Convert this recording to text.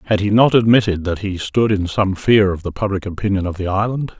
Had he not admitted that he stood in some fear of the public opinion of the island?